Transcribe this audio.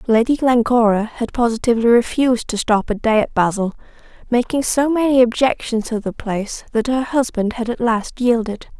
Lady Glencora had positively refused to stop a day at Basil, making so many objections to the place that her husband had at last yielded.